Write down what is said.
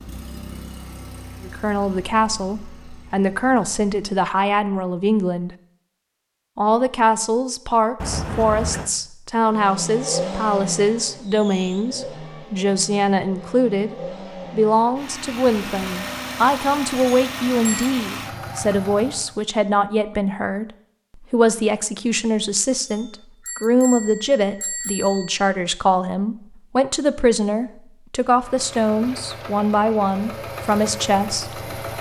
the colonel of the castle, and the colonel sent it to the High Admiral of England. All the castles, parks, forests, townhouses, palaces, domains, Josiana included, belongs to Gwynplaine. I come to await you indeed, said a voice which had not yet been heard, who was the executioner's assistant, groom of the gibbet, the old charters call him, went to the prisoner, took off the stones, one by one, from his chest,